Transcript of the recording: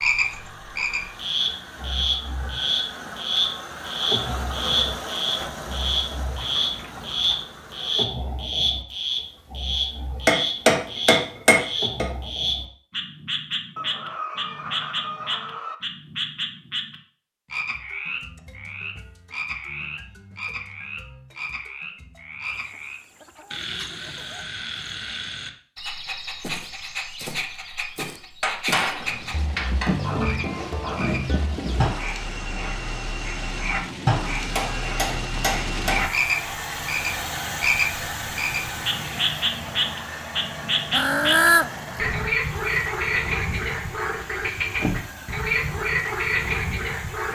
(no speech)